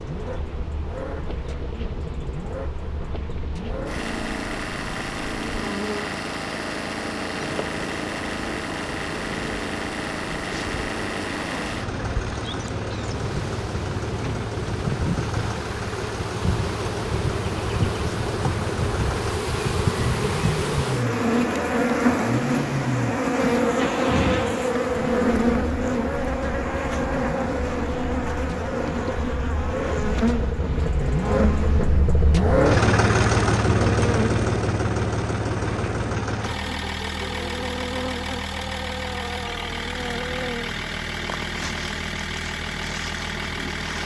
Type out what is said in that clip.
(no speech)